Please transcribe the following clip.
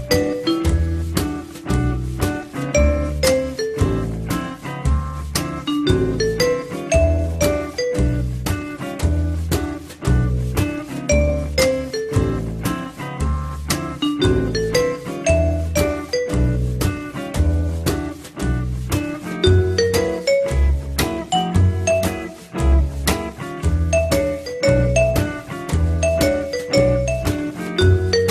(no speech)